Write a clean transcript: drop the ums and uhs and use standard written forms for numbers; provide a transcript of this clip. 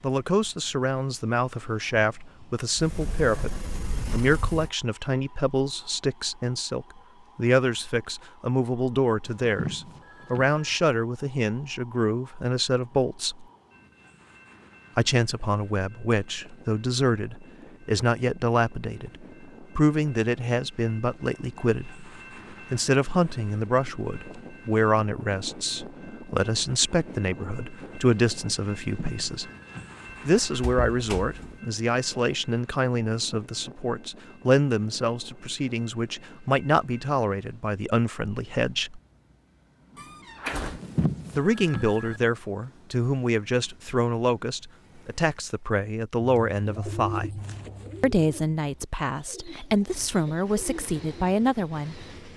The Lacosta surrounds the mouth of her shaft with a simple parapet, a mere collection of tiny pebbles, sticks, and silk. The others fix a movable door to theirs, a round shutter with a hinge, a groove, and a set of bolts. I chance upon a web which, though deserted, is not yet dilapidated, proving that it has been but lately quitted. Instead of hunting in the brushwood, whereon it rests, let us inspect the neighborhood to a distance of a few paces. This is where I resort, as the isolation and kindliness of the supports lend themselves to proceedings which might not be tolerated by the unfriendly hedge. The rigging builder, therefore, to whom we have just thrown a locust, attacks the prey at the lower end of a thigh. 4 days and nights passed, and this rumor was succeeded by another one.